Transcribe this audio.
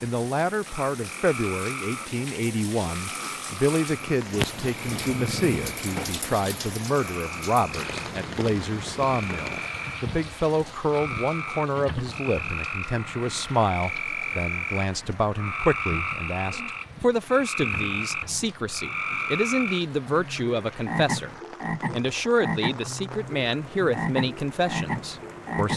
In the latter part of February 1881, Billy the Kid was taken to Mesilla to be tried for the murder of Robert at Blazer's sawmill. The big fellow curled one corner of his lip in a contemptuous smile, then glanced about him quickly and asked, "For the first of these, secrecy. It is indeed the virtue of a confessor, and assuredly the secret man heareth many confessions." For